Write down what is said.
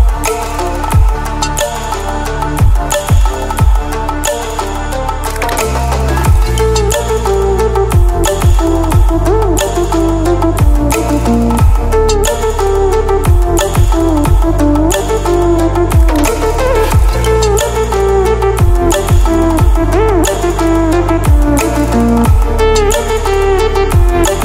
(no speech)